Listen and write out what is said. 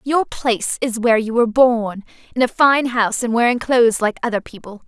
Your place is where you were born, in a fine house and wearing clothes like other people.